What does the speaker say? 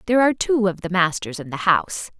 There are 2 of the masters in the house.